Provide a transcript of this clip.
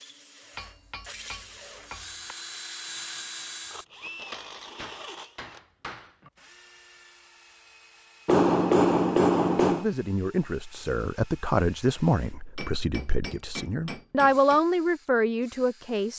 "Visiting your interests, sir, at the cottage this morning," proceeded Pedgift Senior. "And I will only refer you to a case